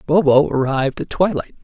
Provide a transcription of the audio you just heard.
Bobo arrived at twilight.